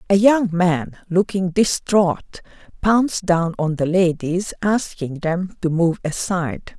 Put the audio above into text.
A young man, looking distraught, pounced down on the ladies, asking them to move aside.